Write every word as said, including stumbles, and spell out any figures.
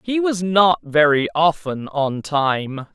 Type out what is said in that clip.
He was not very often on time.